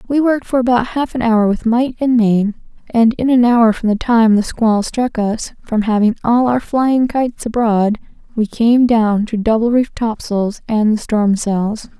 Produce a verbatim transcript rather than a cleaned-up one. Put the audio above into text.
We worked for about half an hour with might and main, and in an hour from the time the squall struck us, from having all our flying kites abroad, we came down to double reefed topsails and the storm sails.